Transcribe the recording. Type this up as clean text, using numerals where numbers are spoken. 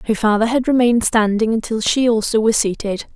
Her father had remained standing until she also was seated.